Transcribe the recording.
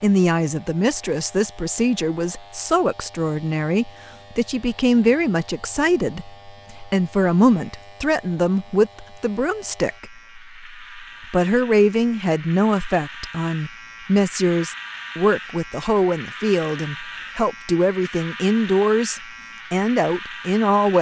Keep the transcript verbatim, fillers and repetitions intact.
In the eyes of the mistress, this procedure was so extraordinary that she became very much excited, and for a moment threatened them with the broomstick. But her raving had no effect on Messier's work with the hoe in the field, and helped do everything indoors and out in all weather.